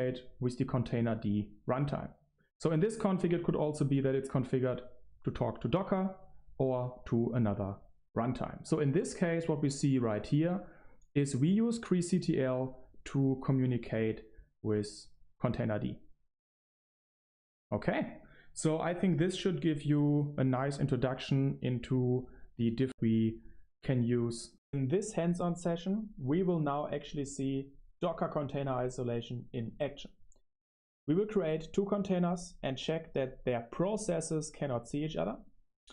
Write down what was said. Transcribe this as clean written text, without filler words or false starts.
with the containerd runtime. So in this config, it could also be that it's configured to talk to Docker or to another runtime. So in this case, what we see right here is we use creectl to communicate with containerd. Okay, so I think this should give you a nice introduction into the different we can use. In this hands-on session, we will now actually see Docker container isolation in action. We will create two containers and check that their processes cannot see each other.